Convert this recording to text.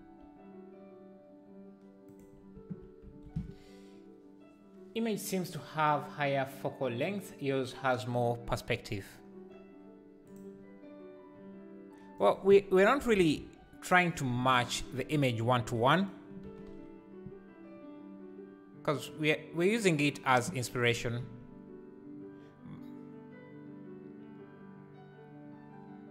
Image seems to have higher focal length, yours has more perspective. Well, we're not really trying to match the image one-to-one, because we're using it as inspiration.